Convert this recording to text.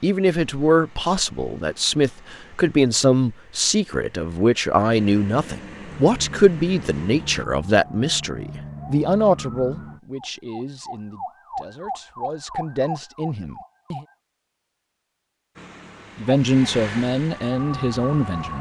even if it were possible that Smith could be in some secret of which I knew nothing. What could be the nature of that mystery? The unutterable, which is in the desert, was condensed in him. Vengeance of men and his own vengeance.